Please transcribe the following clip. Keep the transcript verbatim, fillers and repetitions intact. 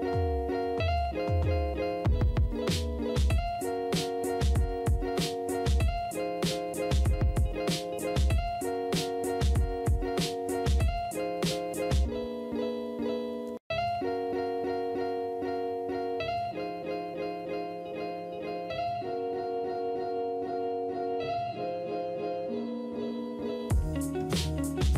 (no speech)